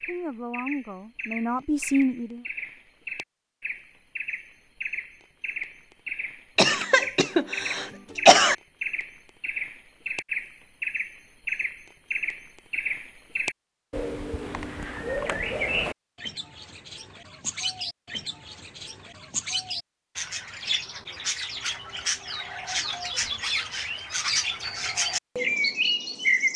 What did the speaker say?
King of Loango may not be seen eating.